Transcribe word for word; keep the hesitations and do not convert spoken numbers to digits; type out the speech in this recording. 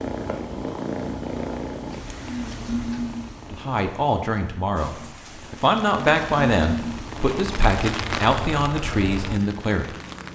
Hide all during tomorrow. If I'm not back by then, put this package out beyond the trees in the clearing.